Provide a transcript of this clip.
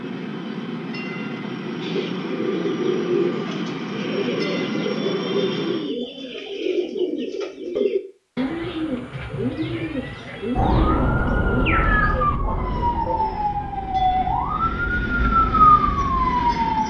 (no speech)